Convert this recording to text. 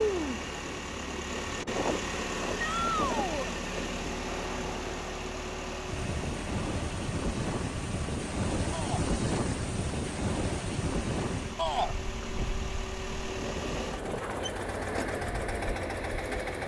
(no speech)